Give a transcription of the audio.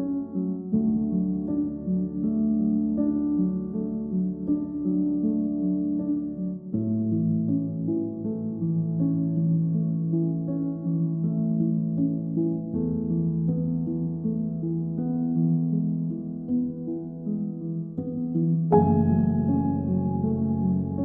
(no speech)